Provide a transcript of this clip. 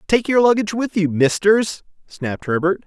Take your luggage with you, misters, snapped Herbert.